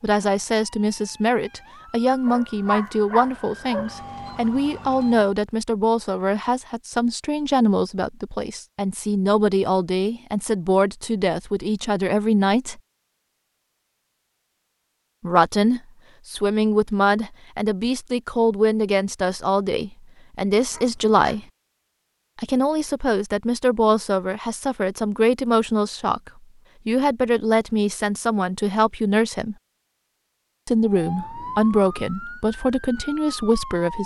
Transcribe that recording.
But as I says to Mrs. Merrit, a young monkey might do wonderful things, and we all know that Mr. Bolsover has had some strange animals about the place, and see nobody all day, and sit bored to death with each other every night. Rotten, swimming with mud, and a beastly cold wind against us all day, and this is July. I can only suppose that Mr. Bolsover has suffered some great emotional shock. You had better let me send someone to help you nurse him. In the room, unbroken, but for the continuous whisper of his